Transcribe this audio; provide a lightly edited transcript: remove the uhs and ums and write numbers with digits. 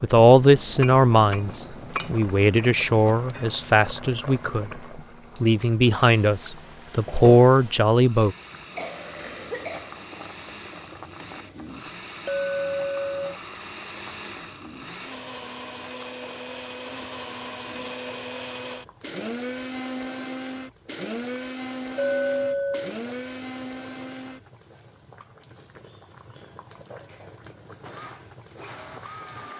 With all this in our minds, we waded ashore as fast as we could, leaving behind us the poor jolly boat.